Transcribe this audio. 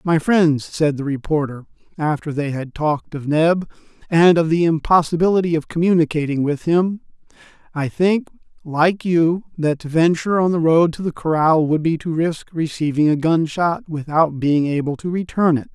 "My friends," said the reporter, after they had talked of Neb and of the impossibility of communicating with him, "I think, like you, that to venture on the road to the corral would be to risk receiving a gunshot without being able to return it.